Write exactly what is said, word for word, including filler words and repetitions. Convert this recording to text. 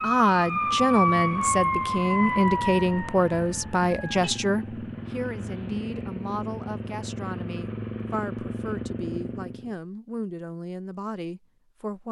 "Ah, gentlemen," said the king, indicating Porthos by a gesture, "here is indeed a model of gastronomy. Far prefer to be, like him, wounded only in the body. For what